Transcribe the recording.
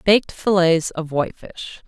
Baked fillets of whitefish.